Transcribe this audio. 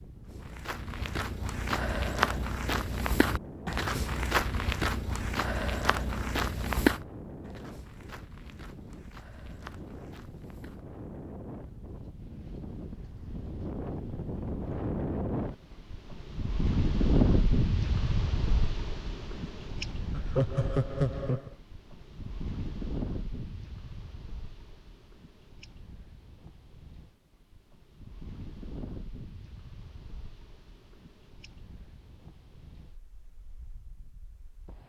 (no speech)